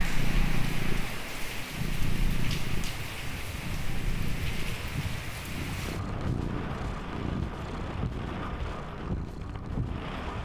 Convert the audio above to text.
(no speech)